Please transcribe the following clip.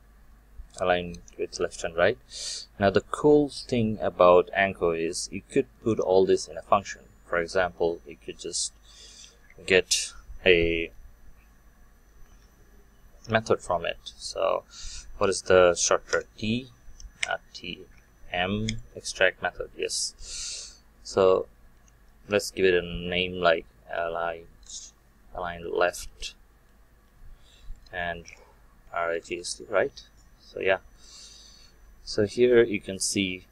align with left and right. Now the cool thing about Anko is you could put all this in a function. For example, you could just get a method from it. So what is the shortcut? T, not T, M, extract method. Yes. So let's give it a name like align left and RIGST, right? So yeah, so here you can see